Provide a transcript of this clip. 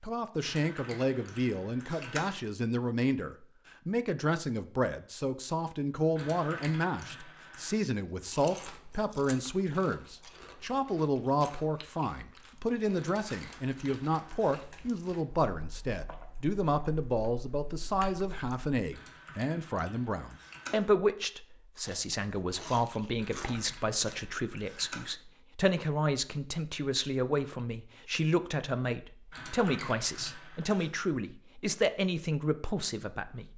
Cut off the shank of a leg of veal and cut gashes in the remainder. Make a dressing of bread, soaked soft in cold water and mashed. Season it with salt, pepper, and sweet herbs. Chop a little raw pork fine. Put it in the dressing, and if you have not pork, use a little butter instead. Do them up into balls about the size of half an egg, and fry them brown. And Bewitched, Cersei's anger was far from being appeased by such a trivial excuse. Turning her eyes contemptuously away from me, she looked at her maid. "Tell me, Croesus, and tell me truly, is there anything repulsive about me?"